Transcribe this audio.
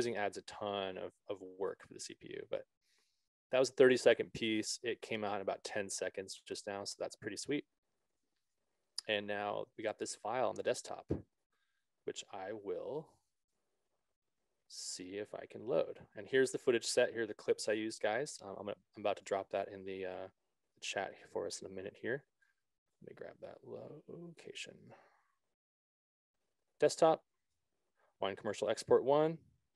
adds a ton of work for the CPU, but that was a 30-second piece. It came out in about 10 seconds just now, so that's pretty sweet. And now we got this file on the desktop, which I will see if I can load. And here's the footage set. Here are the clips I used, guys. I'm about to drop that in the chat for us in a minute here. Let me grab that location. Desktop, wine commercial export 1.